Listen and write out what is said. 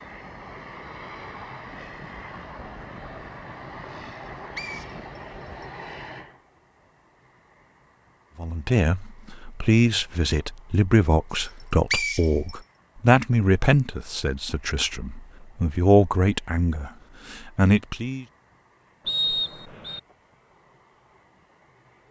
Volunteer, please visit LibriVox.org. That me repenteth, said Sir Tristram, of your great anger, and it pleased